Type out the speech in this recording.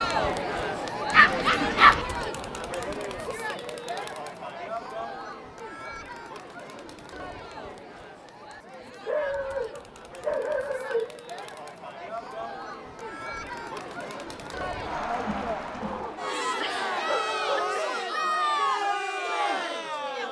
(no speech)